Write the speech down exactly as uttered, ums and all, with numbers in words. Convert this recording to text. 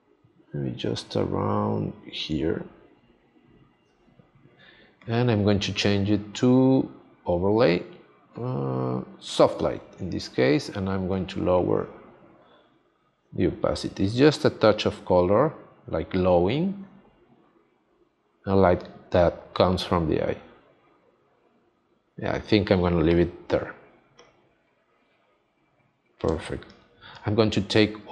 maybe just around here, and I'm going to change it to overlay, uh, soft light in this case, and I'm going to lower the opacity. It's just a touch of color, like glowing, a light that comes from the eye. Yeah, I think I'm going to leave it there. Perfect. I'm going to take